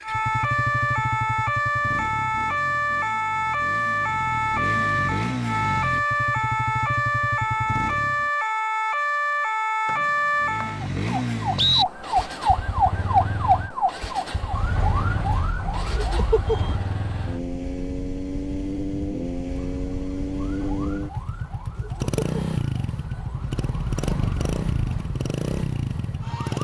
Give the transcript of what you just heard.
(no speech)